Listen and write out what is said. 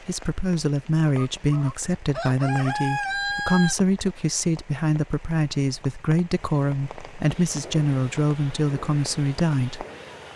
His proposal of marriage being accepted by the lady, the commissary took his seat behind the proprieties with great decorum, and Mrs. General drove until the commissary died.